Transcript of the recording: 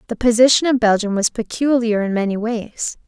The position of Belgium was peculiar in many ways.